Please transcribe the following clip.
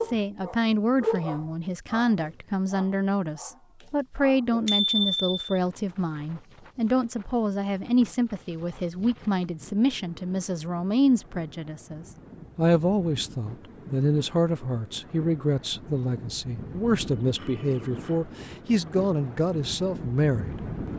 say a kind word for him when his conduct comes under notice. But pray don't mention this little frailty of mine, and don't suppose I have any sympathy with his weak-minded submission to Mrs. Romane's prejudices. I have always thought that in his heart of hearts he regrets the legacy. Worst of misbehavior, for he's gone and got hisself married.